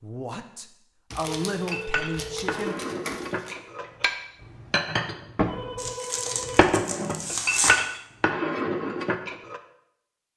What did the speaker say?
What? A little penny chicken?